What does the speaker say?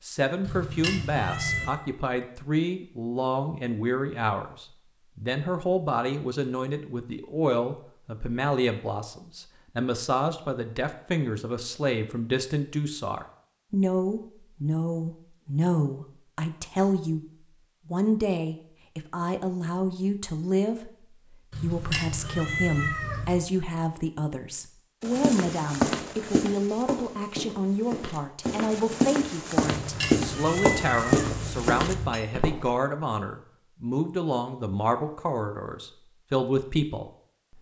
7 perfumed baths occupied 3 long and weary hours. Then her whole body was anointed with the oil of pimalia blossoms, and massaged by the deft fingers of a slave from distant Dusar. No, no, no, I tell you. One day, if I allow you to live, you will perhaps kill him, as you have the others. Well, madame, it will be a laudable action on your part, and I will thank you for it. Slowly Tara, surrounded by a heavy guard of honor, moved along the marble corridors filled with people.